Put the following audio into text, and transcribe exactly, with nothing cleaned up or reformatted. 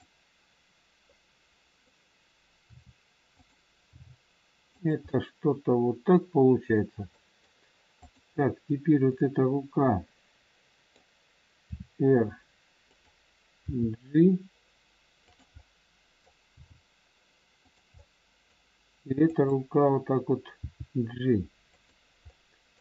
Это что-то вот так получается. Так, теперь вот эта рука R, G. И эта рука вот так вот G.